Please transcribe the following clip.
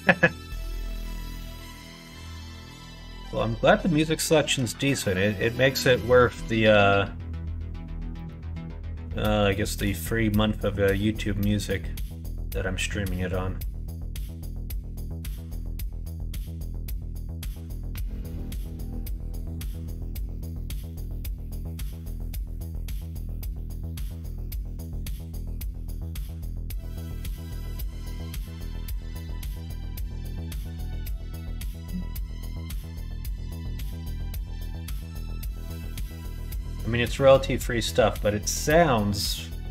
Well, I'm glad the music selection's decent. It makes it worth the, I guess the free month of YouTube Music that I'm streaming it on. I mean, it's royalty-free stuff, but it sounds